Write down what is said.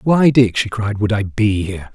"Why, Dick," she cried, "would I be here?